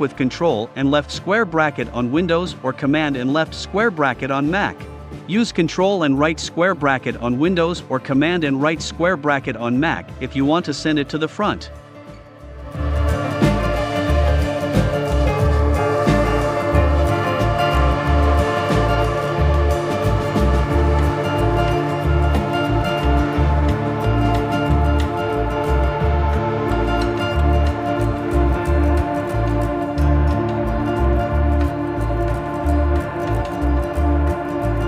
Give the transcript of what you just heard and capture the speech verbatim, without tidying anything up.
with Control and left square bracket on Windows or Command and left square bracket on Mac. Use Control and right square bracket on Windows or Command and right square bracket on Mac if you want to send it to the front.